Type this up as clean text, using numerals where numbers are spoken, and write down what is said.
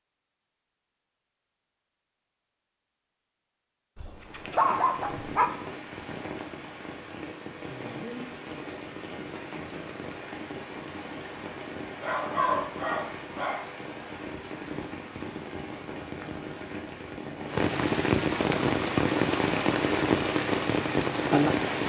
Anak